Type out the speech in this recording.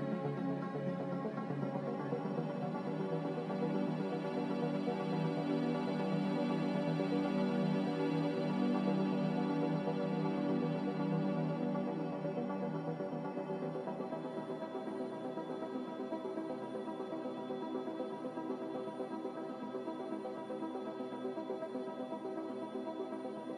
(no speech)